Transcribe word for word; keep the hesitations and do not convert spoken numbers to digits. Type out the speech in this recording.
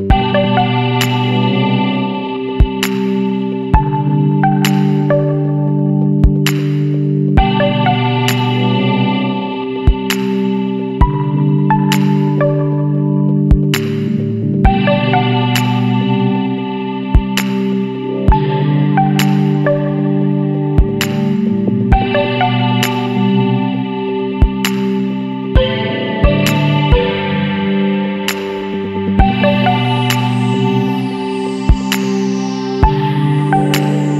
(no speech)